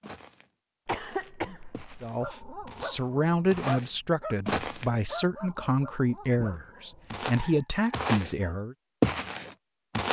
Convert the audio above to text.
Golf surrounded and obstructed by certain concrete errors, and he attacks these errors